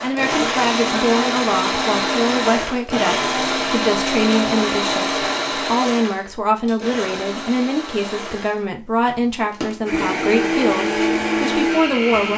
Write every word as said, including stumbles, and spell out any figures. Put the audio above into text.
An American flag is borne aloft while four West Point cadets did this training in leadership. All landmarks were often obliterated, and in many cases the government brought in tractors and plowed great fields, which before the war were